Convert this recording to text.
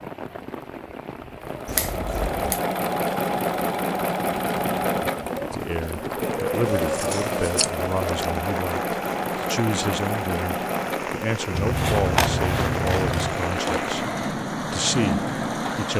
Dear, liberty to go to bed and rise when he liked, to choose his own doing, to answer no call save the call of his conscience, to see each